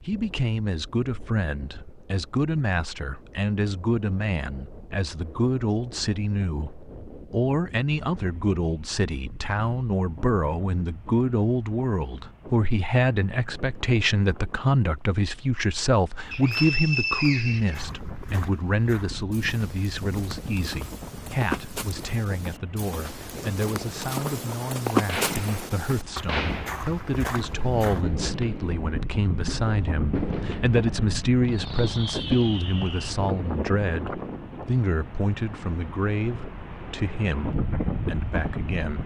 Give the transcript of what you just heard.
He became as good a friend, as good a master, and as good a man as the good old city knew, or any other good old city, town, or borough in the good old world, for he had an expectation that the conduct of his future self would give him the clue he missed, and would render the solution of these riddles easy. Cat was tearing at the door, and there was a sound of gnawing rats beneath the hearthstone. Felt that it was tall and stately when it came beside him, and that its mysterious presence filled him with a solemn dread. Finger pointed from the grave to him and back again.